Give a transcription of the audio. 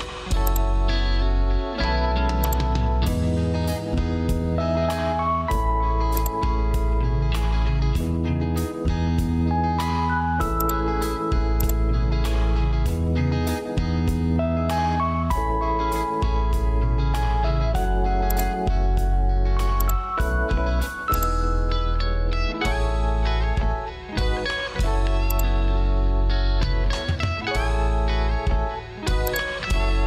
(no speech)